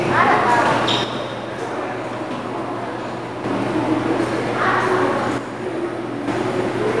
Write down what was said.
(no speech)